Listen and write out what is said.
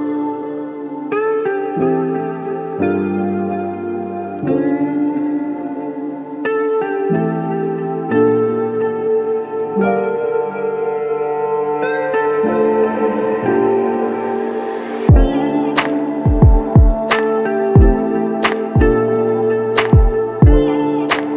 (no speech)